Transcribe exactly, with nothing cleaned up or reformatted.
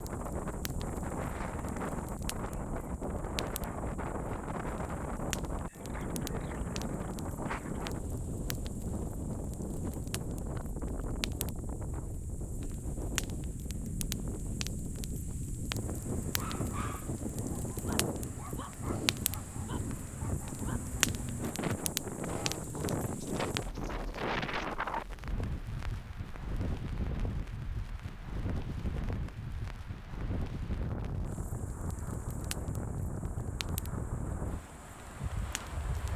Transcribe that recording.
(no speech)